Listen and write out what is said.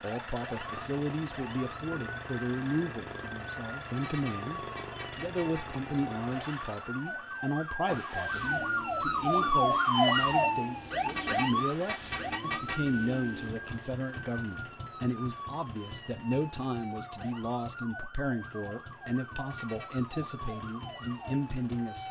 All proper facilities will be afforded for the removal of yourself and command, together with company arms and property, and all private property, to any post in the United States which you may elect. It became known to the Confederate government, and it was obvious that no time was to be lost in preparing for, and if possible anticipating, the impending